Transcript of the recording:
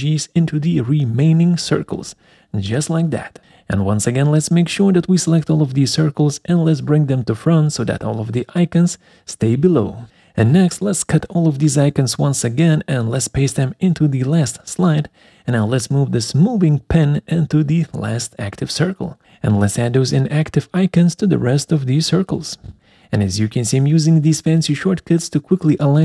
energies into the remaining circles, just like that. And once again, let's make sure that we select all of these circles and let's bring them to front so that all of the icons stay below. And next, let's cut all of these icons once again and let's paste them into the last slide. And now let's move this moving pen into the last active circle. And let's add those inactive icons to the rest of these circles. And as you can see, I'm using these fancy shortcuts to quickly align